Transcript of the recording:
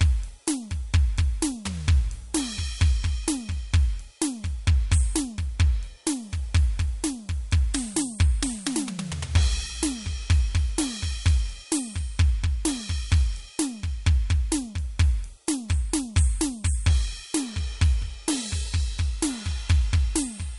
(no speech)